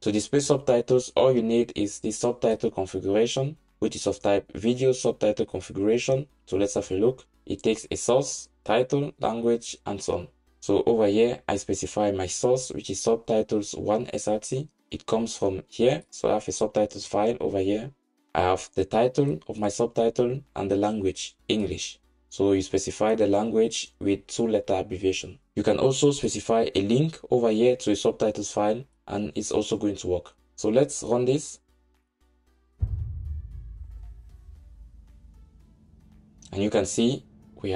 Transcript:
To display subtitles, all you need is the subtitle configuration, which is of type video subtitle configuration. So let's have a look. It takes a source, title, language, and so on. So over here, I specify my source, which is subtitles 1 SRT. It comes from here. So I have a subtitles file over here. I have the title of my subtitle and the language, English. So you specify the language with 2-letter abbreviation. You can also specify a link over here to a subtitles file, and it's also going to work. So let's run this. And you can see